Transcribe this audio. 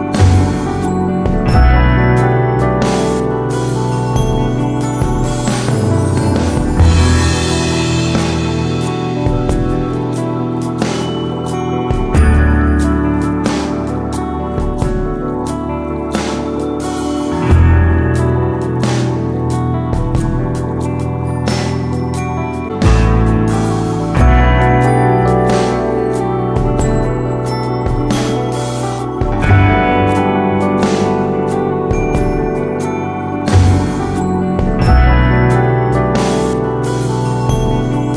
(no speech)